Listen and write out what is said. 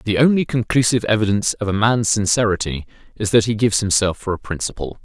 The only conclusive evidence of a man's sincerity is that he gives himself for a principle.